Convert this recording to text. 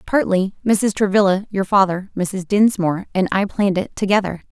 Partly, Mrs. Travilla, your father, Mrs. Dinsmore, and I planned it together.